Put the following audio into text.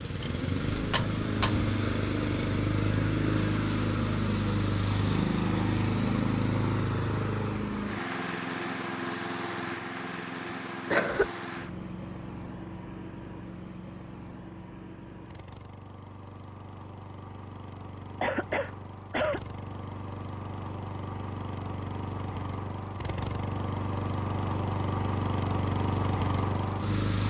(no speech)